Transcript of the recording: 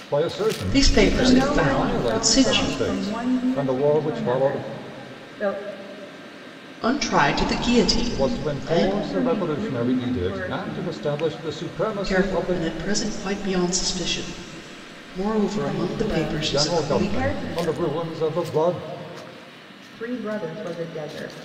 These papers I found would sit you on the war which followed. Untried to the guillotine, was to enforce a revolutionary edict and to establish the supremacy of the... and at present quite beyond suspicion. Moreover, among the papers is a complete... on the ruins of the blood. 3 brothers was a desert.